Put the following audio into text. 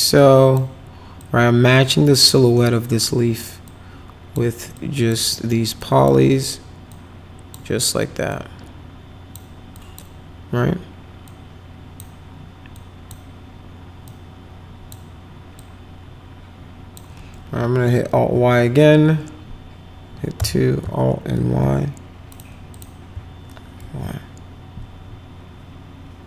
So I'm matching the silhouette of this leaf with just these polys, just like that, right? I'm gonna hit Alt Y again, hit 2, Alt and Y.